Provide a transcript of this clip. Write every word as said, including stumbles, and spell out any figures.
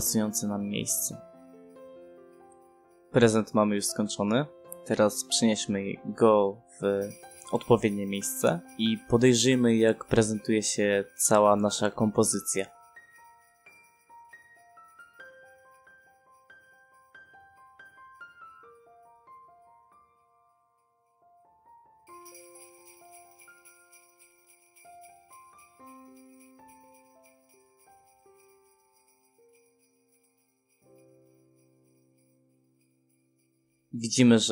pasujące nam miejsce. Prezent mamy już skończony. Teraz przenieśmy go w odpowiednie miejsce i podejrzyjmy, jak prezentuje się cała nasza kompozycja. Widzimy, że